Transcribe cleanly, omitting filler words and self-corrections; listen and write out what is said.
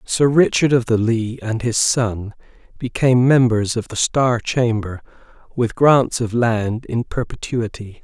Sir Richard of the Lee and his son became members of the Star Chamber with grants of land in perpetuity.